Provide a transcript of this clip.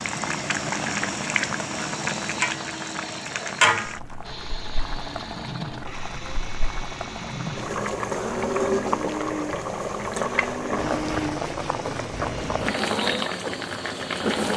(no speech)